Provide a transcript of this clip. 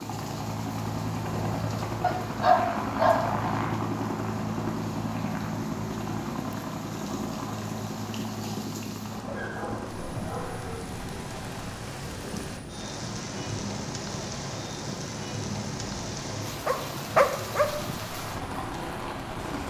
(no speech)